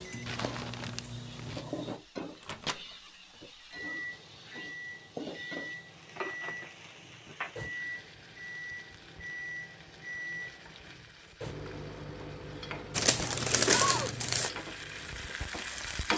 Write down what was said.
(no speech)